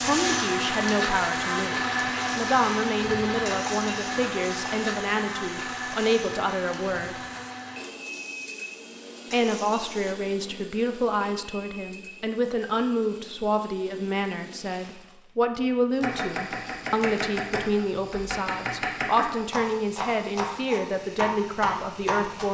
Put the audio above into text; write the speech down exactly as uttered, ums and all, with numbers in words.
Only Guiche had no power to move. Madame remained in the middle of one of the figures and of an attitude, unable to utter a word. Anne of Austria raised her beautiful eyes toward him, and with an unmoved suavity of manner said, "What do you allude to?" among the teeth between the open sods, often turning his head in fear that the deadly crop of the earth bore